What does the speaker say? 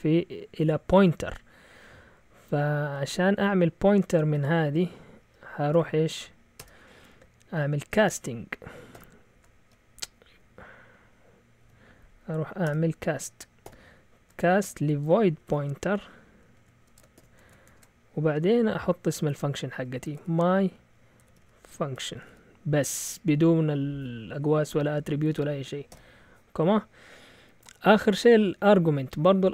إلى بوينتر. فعشان أعمل بوينتر من هذه هروح إيش أعمل كاستنج، أروح أعمل كاست لفويد بوينتر، وبعدين أحط اسم الفانكشن حقتي my function بس بدون الأقواس ولا attribute ولا أي شيء. كما آخر شيء الارجومنت، برضو